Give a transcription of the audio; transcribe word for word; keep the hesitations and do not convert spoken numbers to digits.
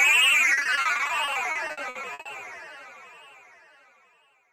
(no speech)